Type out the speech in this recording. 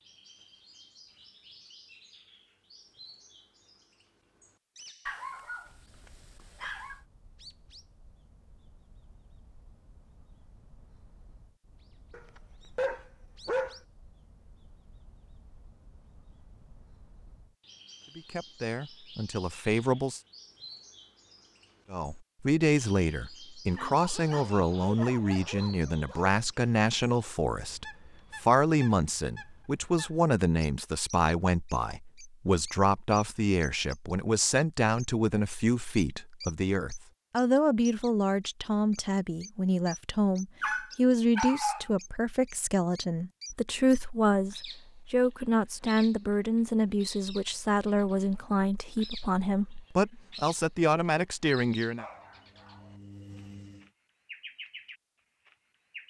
Be kept there until a favorable go. 3 days later, in crossing over a lonely region near the Nebraska National Forest, Farley Munson, which was one of the names the spy went by, was dropped off the airship when it was sent down to within a few feet of the earth. Although a beautiful large Tom Tabby when he left home, he was reduced to a perfect skeleton. The truth was, Joe could not stand the burdens and abuses which Sadler was inclined to heap upon him. But I'll set the automatic steering gear now.